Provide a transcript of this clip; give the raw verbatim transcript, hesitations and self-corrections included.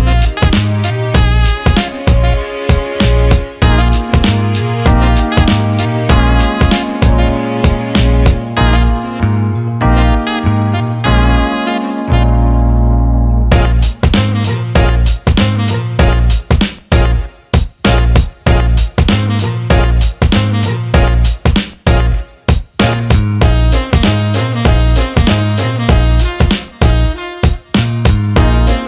(no speech)